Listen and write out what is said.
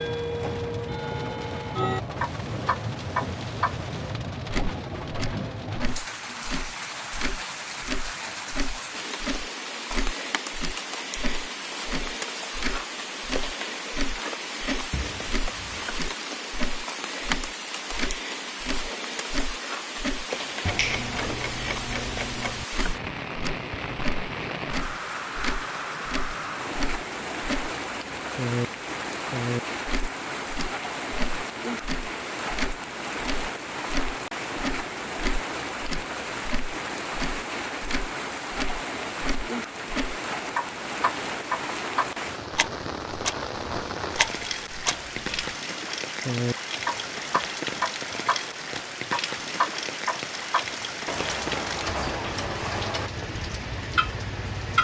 (no speech)